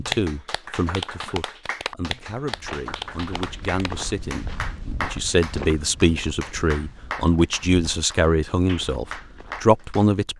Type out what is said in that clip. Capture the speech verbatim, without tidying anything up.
two from head to foot, and the carob tree under which Gan was sitting, which is said to be the species of tree on which Judas Iscariot hung himself, dropped one of its